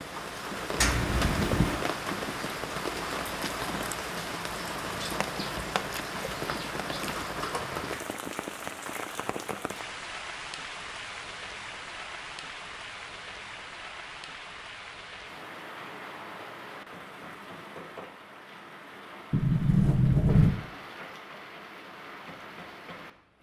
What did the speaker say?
(no speech)